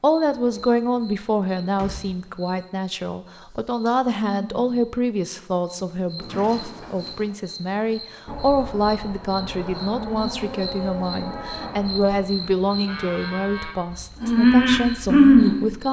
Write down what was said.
All that was going on before her now seemed quite natural, but on the other hand all her previous thoughts of her betrothed, of Princess Mary, or of life in the country did not once recur to her mind, and were as if belonging to a remote past. Natásha and Sónya, with